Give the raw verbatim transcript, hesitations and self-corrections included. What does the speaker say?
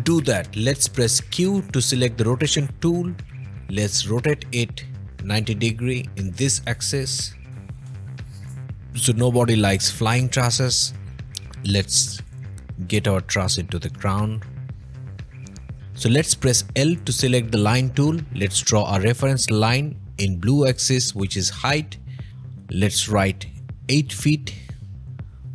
do that, let's press Q to select the rotation tool. Let's rotate it ninety degree in this axis. So nobody likes flying trusses. Let's get our truss into the ground. So let's press L to select the line tool. Let's draw a reference line in blue axis, which is height. Let's write eight feet.